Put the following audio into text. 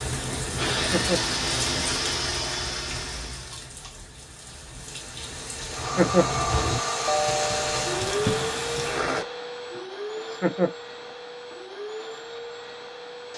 (no speech)